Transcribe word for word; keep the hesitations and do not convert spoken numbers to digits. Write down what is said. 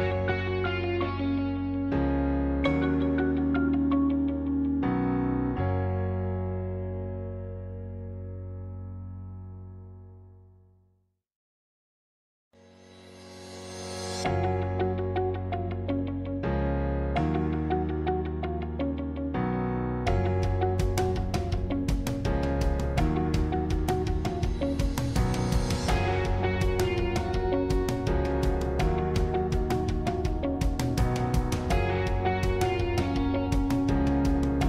(no speech)